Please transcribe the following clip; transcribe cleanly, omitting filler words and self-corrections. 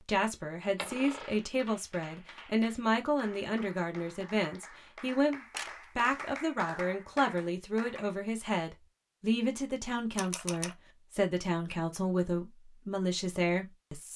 Jasper had seized a table spread, and as Michael and the undergardeners advanced, he went back of the robber and cleverly threw it over his head. "Leave it to the town councillor," said the town council with a malicious air.